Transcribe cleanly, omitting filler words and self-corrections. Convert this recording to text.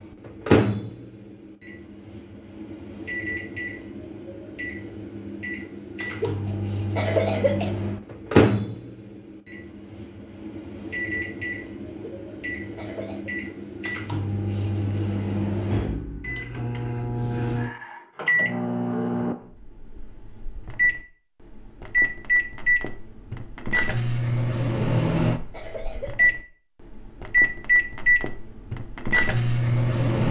(no speech)